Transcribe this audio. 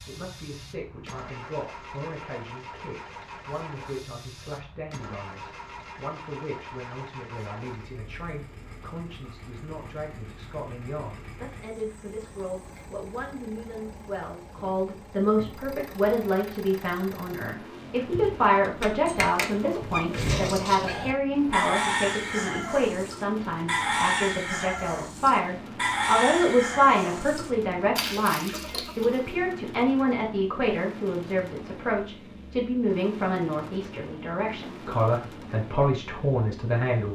It must be a stick which I can drop, or on occasions kick, one with which I can slash dandelions, one for which, when ultimately I leave it in a train, conscience does not drag me to Scotland Yard. Thus ended for this world what one who knew them well called the most perfect wedded life to be found on earth. If we could fire a projectile from this point that would have a carrying power to take it to the equator sometime after the projectile was fired, although it would fly in a perfectly direct line, it would appear to anyone at the equator who observed its approach to be moving from a northeasterly direction. Collar and polished horn as to the handle.